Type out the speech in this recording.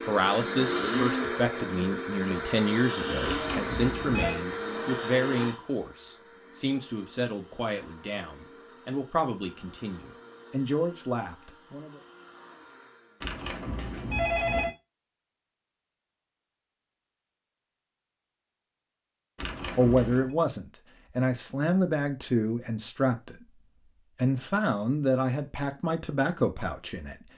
Paralysis first affected me nearly 10 years ago, has since remained, with varying course, seems to have settled quietly down, and will probably continue. And George laughed. Or whether it wasn't, and I slammed the bag to and strapped it, and found that I had packed my tobacco pouch in it,